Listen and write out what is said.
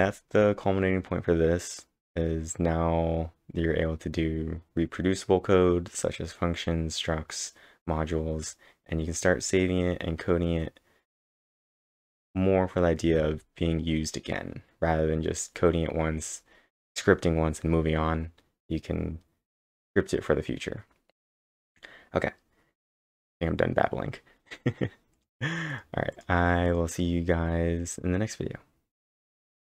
That's the culminating point for this, is now you're able to do reproducible code such as functions, structs, modules, and you can start saving it and coding it more for the idea of being used again, rather than just coding it once, scripting once, and moving on. You can script it for the future. Okay, I think I'm done babbling. All right, I will see you guys in the next video.